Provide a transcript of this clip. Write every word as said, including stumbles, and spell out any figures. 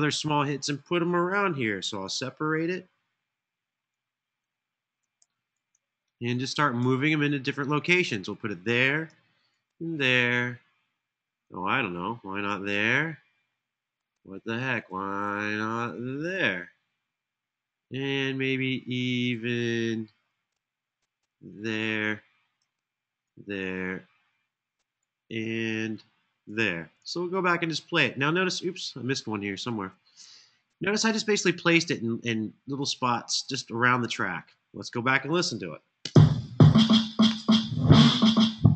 other small hits and put them around here. So I'll separate it and just start moving them into different locations. We'll put it there and there. Oh, I don't know. Why not there? What the heck? Why not there? And maybe even there, there, and there. So we'll go back and just play it. Now notice, oops, I missed one here somewhere. Notice I just basically placed it in, in little spots just around the track. Let's go back and listen to it.